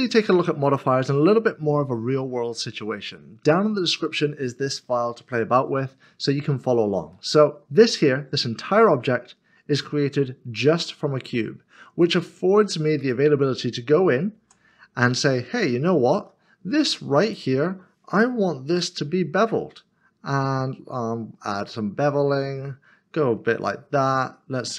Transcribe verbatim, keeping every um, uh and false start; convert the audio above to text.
Take a look at modifiers in a little bit more of a real world situation. Down in the description is this file to play about with so you can follow along. So this here, this entire object is created just from a cube, which affords me the availability to go in and say, hey, you know what? This right here, I want this to be beveled, and um, add some beveling, go a bit like that. Let's